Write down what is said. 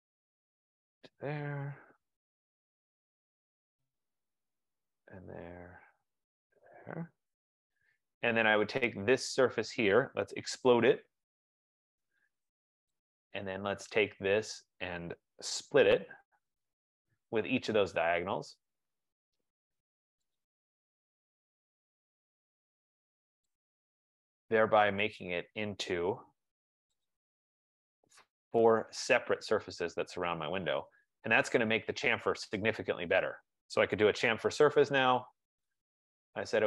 to there, and there, there. And then I would take this surface here, let's explode it. And then let's take this and split it with each of those diagonals. Thereby making it into 4 separate surfaces that surround my window. And that's going to make the chamfer significantly better. So I could do a chamfer surface now. I said,